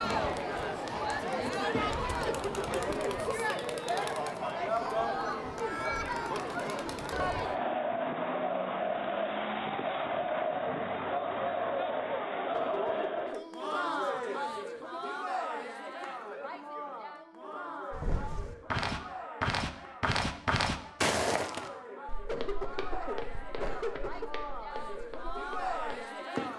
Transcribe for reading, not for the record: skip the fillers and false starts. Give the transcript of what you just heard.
(no speech)